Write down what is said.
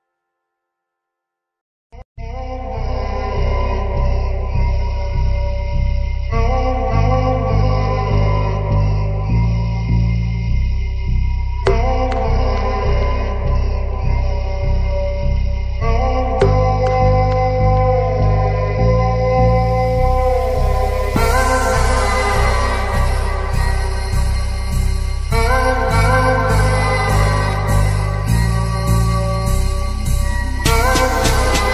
(no speech)